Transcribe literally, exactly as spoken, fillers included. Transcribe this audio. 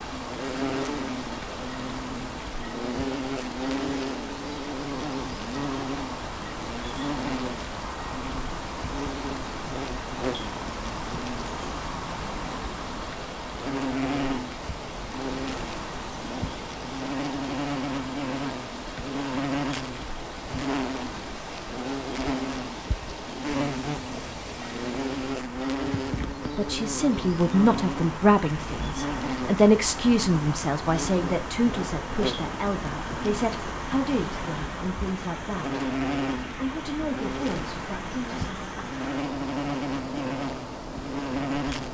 But she simply would not have them grabbing things, and then excusing themselves by saying that tutors had pushed their elbow. They said, how do you to them, and things like that. And what annoyed the boys was that tutors had